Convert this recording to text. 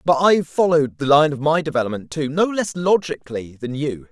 But I've followed the line of my development too, no less logically than you.